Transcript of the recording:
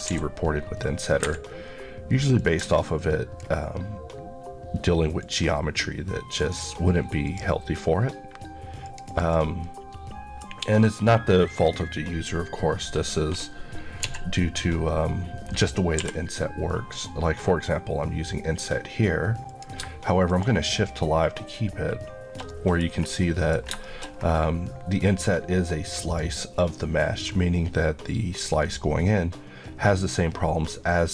see reported within Setter, usually based off of it dealing with geometry that just wouldn't be healthy for it. And it's not the fault of the user, of course. This is due to just the way the inset works. Like, for example, I'm using inset here. However, I'm going to shift to live to keep it, where you can see that the inset is a slice of the mesh, meaning that the slice going in has the same problems as